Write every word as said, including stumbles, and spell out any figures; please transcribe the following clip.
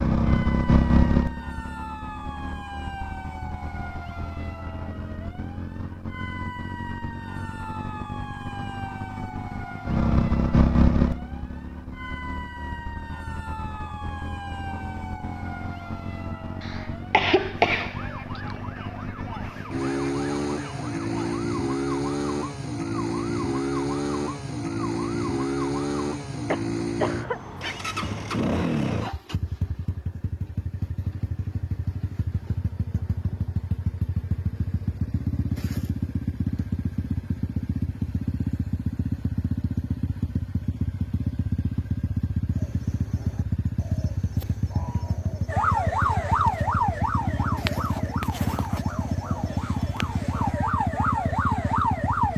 (no speech)